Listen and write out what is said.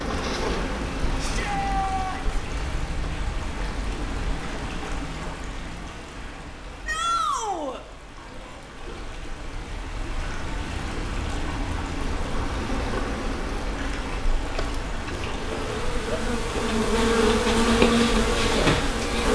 (no speech)